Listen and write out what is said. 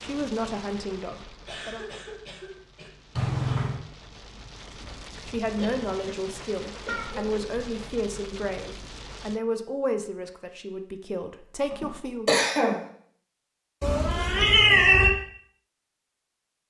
She was not a hunting dog. She had no knowledge or skill, and was only fierce and brave, and there was always the risk that she would be killed. Take your field.